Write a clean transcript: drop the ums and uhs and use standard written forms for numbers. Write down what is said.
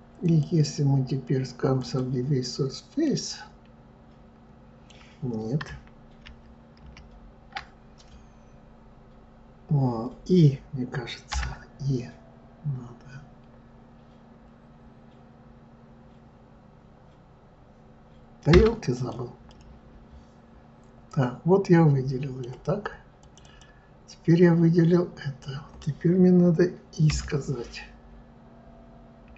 И если мы теперь скам subdivide source face, нет. И, мне кажется, и надо. Да елки забыл. Так, вот я выделил ее, так. Теперь я выделил это. Теперь мне надо и сказать.